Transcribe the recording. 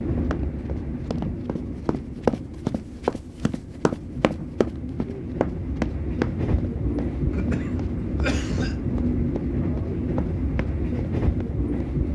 (no speech)